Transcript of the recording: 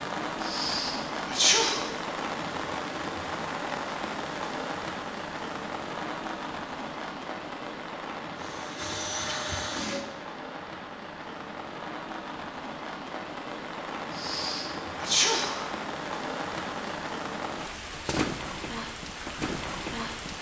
(no speech)